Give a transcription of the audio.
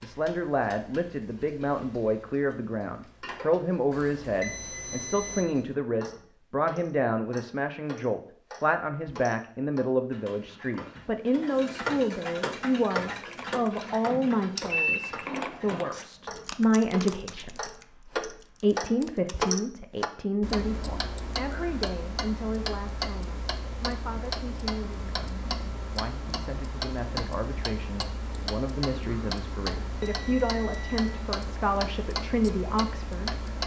The slender lad lifted the big mountain boy clear of the ground, hurled him over his head, and still clinging to the wrist, brought him down with a smashing jolt, flat on his back in the middle of the village street. But in those school days he was, of all my foes, the worst. My education. 1815 to 1834. Every day until his last illness, my father continued reading. Why he consented to the method of arbitration is one of the mysteries of his career. A futile attempt for a scholarship at Trinity, Oxford,